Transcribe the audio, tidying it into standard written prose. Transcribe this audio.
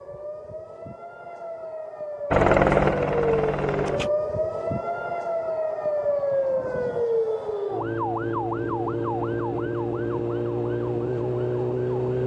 (no speech)